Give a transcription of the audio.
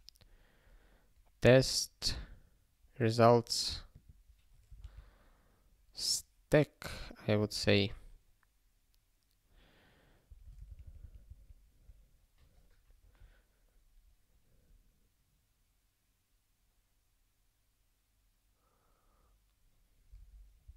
test results stack, I would say.